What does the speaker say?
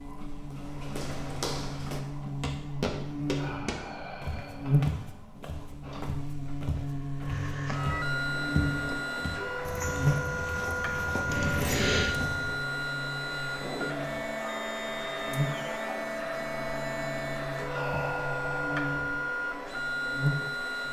(no speech)